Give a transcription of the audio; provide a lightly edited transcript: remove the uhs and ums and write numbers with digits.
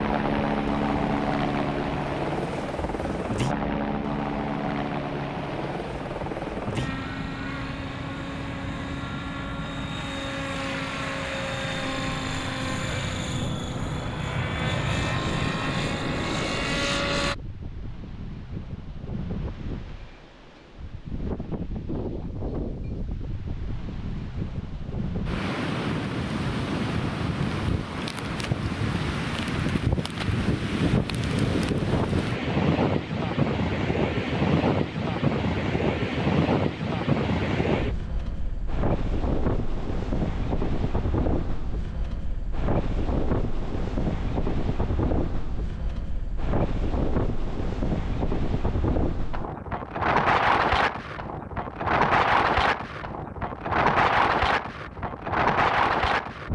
(no speech)